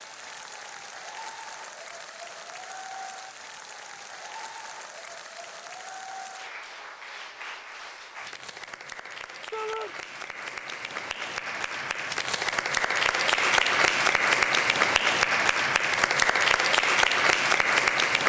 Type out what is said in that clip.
(no speech)